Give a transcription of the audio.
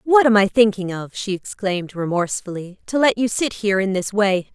"What am I thinking of," she exclaimed remorsefully, "to let you sit here in this way?